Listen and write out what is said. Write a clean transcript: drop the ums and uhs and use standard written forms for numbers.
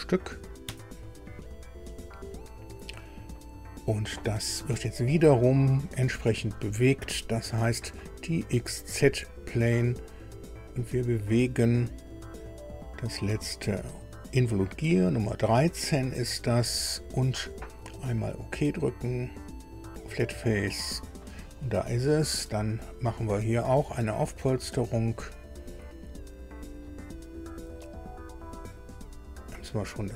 Stück. Und das wird jetzt wiederum entsprechend bewegt. Das heißt, die XZ-Plane und wir bewegen das letzte Involute Gear, Nummer 13 ist das, und einmal OK drücken, Flat Face, und da ist es. Dann machen wir hier auch eine Aufpolsterung. Haben wir schon